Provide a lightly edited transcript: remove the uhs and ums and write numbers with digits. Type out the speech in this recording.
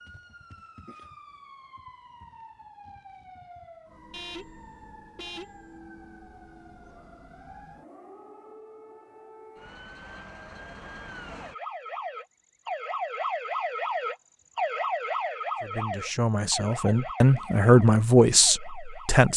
Forbidden to show myself, and then I heard my voice, tense.